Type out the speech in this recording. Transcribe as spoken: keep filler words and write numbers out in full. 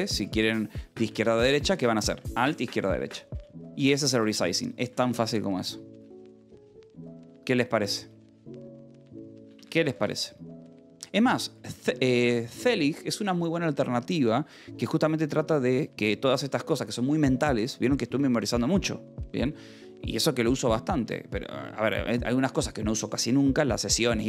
Si quieren de izquierda a derecha, ¿qué van a hacer? Alt, izquierda a derecha. Y ese es el resizing. Es tan fácil como eso. ¿Qué les parece? ¿Qué les parece? Es más, eh, Zelig es una muy buena alternativa que justamente trata de que todas estas cosas que son muy mentales, vieron que estoy memorizando mucho, ¿bien? Y eso que lo uso bastante. Pero, a ver, hay unas cosas que no uso casi nunca, las sesiones